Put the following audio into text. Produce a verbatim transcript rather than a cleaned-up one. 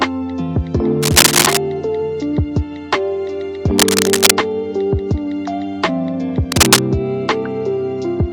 (no speech)